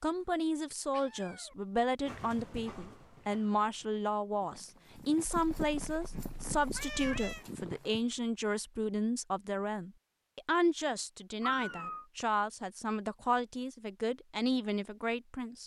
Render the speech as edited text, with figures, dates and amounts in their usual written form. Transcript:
Companies of soldiers were billeted on the people, and martial law was, in some places, substituted for the ancient jurisprudence of the realm. It is unjust to deny that Charles had some of the qualities of a good and even of a great prince.